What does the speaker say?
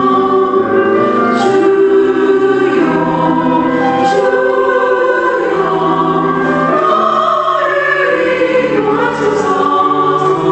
(no speech)